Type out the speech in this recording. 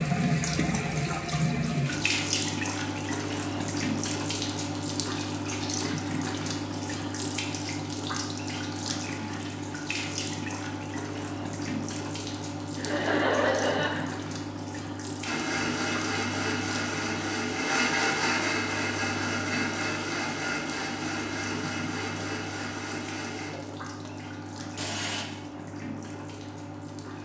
(no speech)